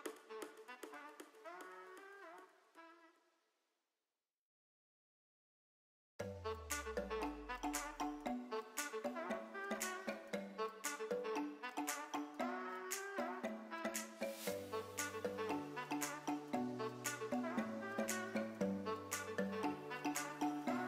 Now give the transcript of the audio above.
(no speech)